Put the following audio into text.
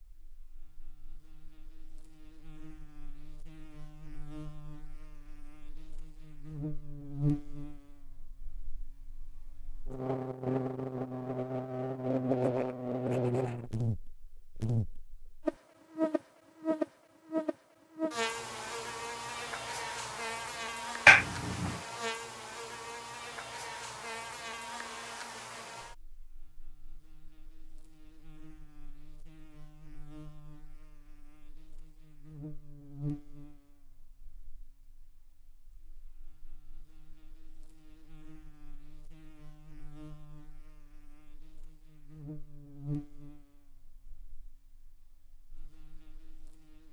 (no speech)